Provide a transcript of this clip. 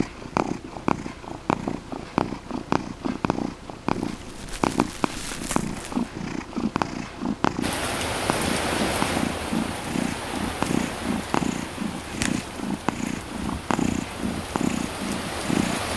(no speech)